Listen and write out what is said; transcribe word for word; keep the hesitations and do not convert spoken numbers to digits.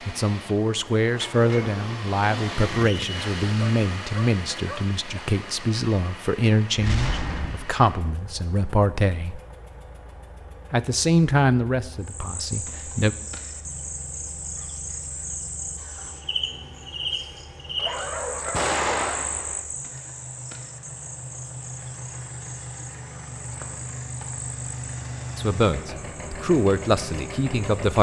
At some four squares further down, lively preparations were being made to minister to Mister Catesby's love for interchange of compliments and repartee. At the same time, the rest of the posse, nope. Were burnt. The crew worked lustily, keeping up the fire.